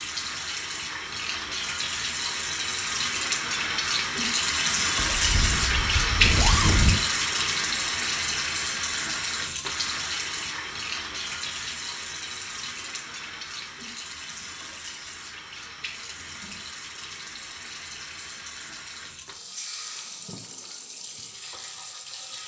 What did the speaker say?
(no speech)